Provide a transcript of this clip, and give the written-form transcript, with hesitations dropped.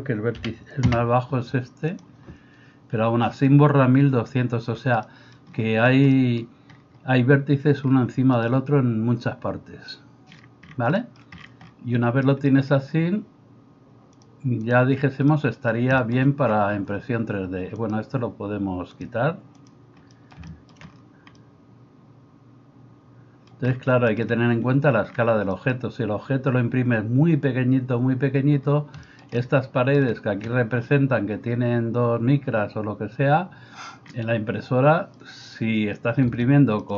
que el vértice el más bajo es este, pero aún así borra 1200, o sea que hay vértices uno encima del otro en muchas partes, ¿vale? Y una vez lo tienes así, ya dijésemos estaría bien para impresión 3D. Bueno, esto lo podemos quitar. Entonces, claro, hay que tener en cuenta la escala del objeto. Si el objeto lo imprimes muy pequeñito, estas paredes que aquí representan que tienen 2 micras o lo que sea, en la impresora, si estás imprimiendo con